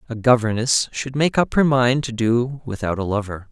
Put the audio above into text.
A governess should make up her mind to do without a lover.